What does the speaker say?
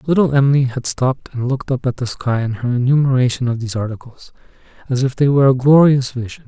Little Emily had stopped and looked up at the sky and her enumeration of these articles, as if they were a glorious vision.